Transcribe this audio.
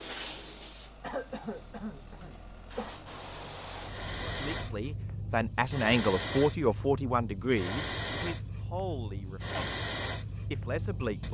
Obliquely, then at an angle of 40 or 41 degrees, it is wholly reflected. If less obliquely,